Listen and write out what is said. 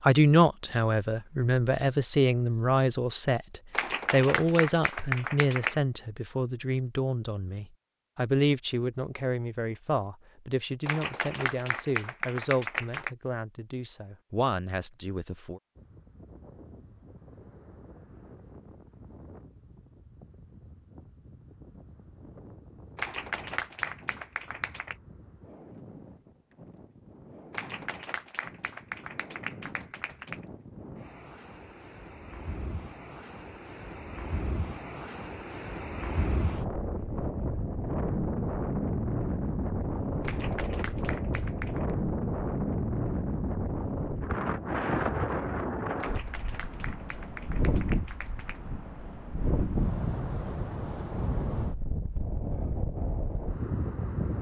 I do not, however, remember ever seeing them rise or set. They were always up and near the centre before the dream dawned on me. I believed she would not carry me very far, but if she did not set me down soon, I resolved to make her glad to do so. 1 has to do with the 4.